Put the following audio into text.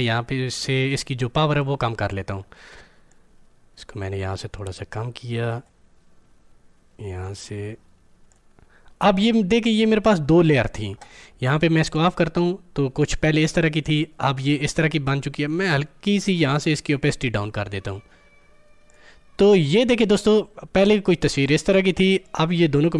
यहाँ पे इससे इसकी जो पावर है वो कम कर लेता हूँ। इसको मैंने यहाँ से थोड़ा सा कम किया, यहाँ से। अब ये देखिए ये मेरे पास 2 लेयर थी। यहाँ पे मैं इसको ऑफ करता हूँ तो कुछ पहले इस तरह की थी, अब ये इस तरह की बन चुकी है। मैं हल्की सी यहाँ से इसकी ओपेसिटी डाउन कर देता हूँ। तो ये देखिए दोस्तों, पहले कोई तस्वीर इस तरह की थी, अब ये दोनों को